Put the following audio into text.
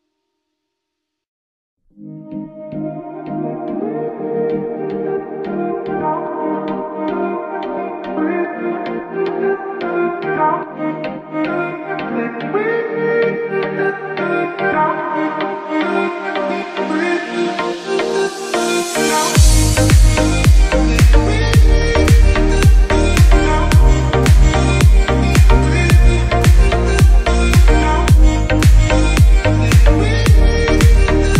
(no speech)